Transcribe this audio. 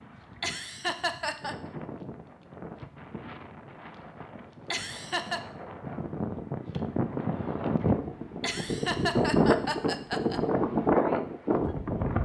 (no speech)